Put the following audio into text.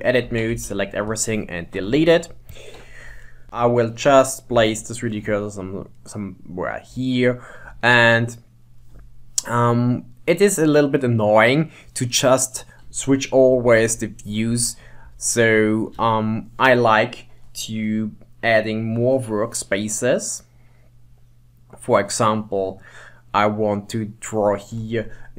edit mode, select everything and delete it. I will just place the 3D cursor somewhere here, and it is a little bit annoying to just switch always the views, so I like to adding more workspaces. For example, I want to draw here